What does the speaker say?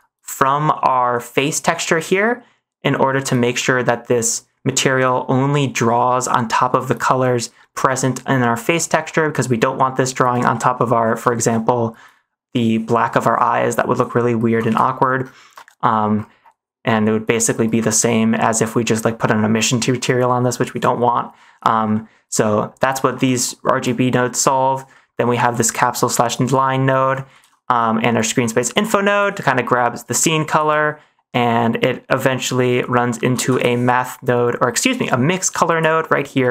from our face texture here in order to make sure that this material only draws on top of the colors present in our face texture, because we don't want this drawing on top of our, for example, the black of our eyes. That would look really weird and awkward. And it would basically be the same as if we just like put an emission material on this, which we don't want. So that's what these RGB nodes solve. Then we have this capsule/line node and our screen space info node to kind of grab the scene color, and it eventually runs into a math node, or excuse me, a mixed color node right here